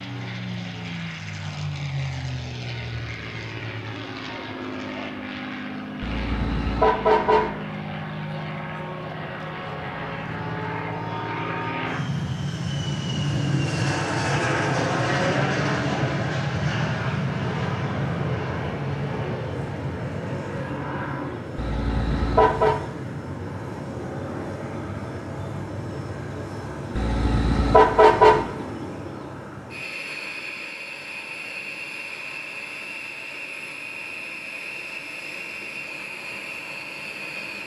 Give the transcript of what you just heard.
(no speech)